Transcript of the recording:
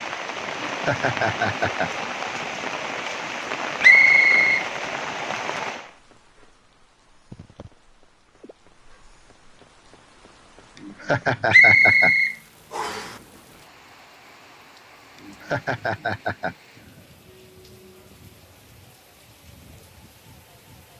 (no speech)